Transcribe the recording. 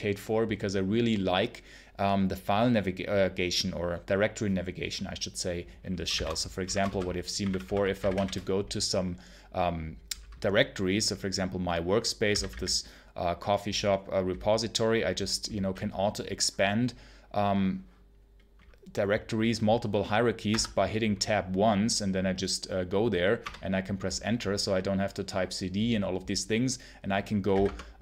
for, because I really like the file navigation, or directory navigation, I should say, in this shell. So for example, what you've seen before, if I want to go to some directories, so for example, my workspace of this coffee shop repository, I just can auto expand directories, multiple hierarchies, by hitting tab once, and then I just go there and I can press enter, so I don't have to type cd and all of these things, and I can go